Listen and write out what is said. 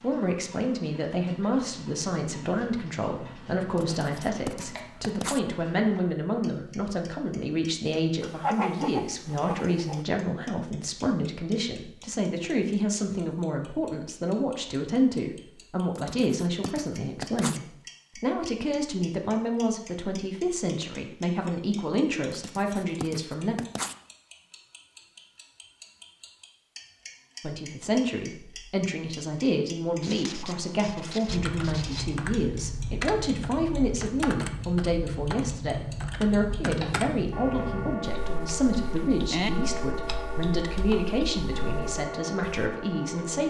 Warmer explained to me that they had mastered the science of gland control, and of course dietetics, to the point where men and women among them not uncommonly reached the age of 100 years with arteries and general health in splendid condition. To say the truth, he has something of more importance than a watch to attend to, and what that is I shall presently explain. Now it occurs to me that my memoirs of the 25th century may have an equal interest 500 years from now. 20th century. Entering it as I did in one leap across a gap of 492 years. It wanted 5 minutes of noon on the day before yesterday, when there appeared a very odd-looking object on the summit of the ridge to the eastward, rendered communication between these centres a matter of ease and safety.